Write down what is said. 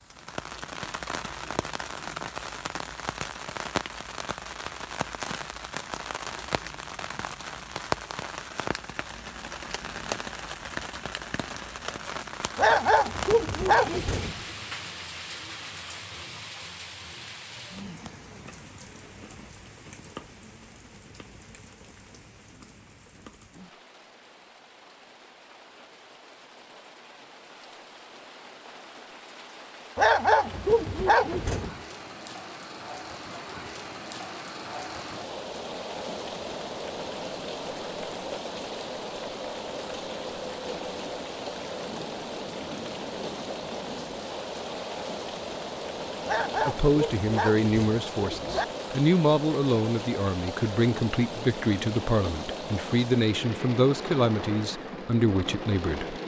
Opposed to him very numerous forces. A new model alone of the army could bring complete victory to the Parliament and free the nation from those calamities under which it labored.